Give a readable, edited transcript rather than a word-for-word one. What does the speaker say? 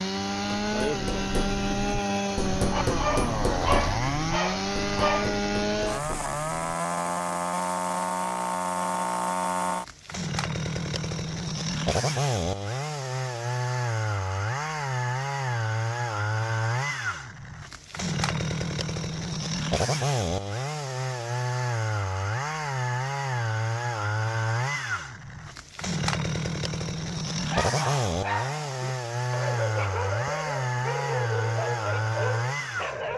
(no speech)